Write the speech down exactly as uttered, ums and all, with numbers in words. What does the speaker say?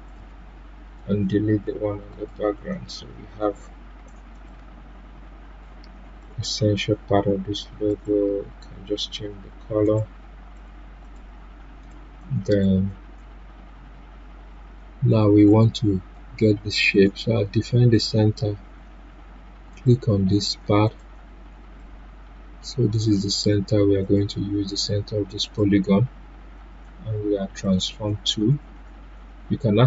and delete the one on the background. So we have essential part of this logo. You can just change the color, then now we want to get the shape. So I'll define the center, click on this part. So this is the center. We are going to use the center of this polygon, and we are transform to. You can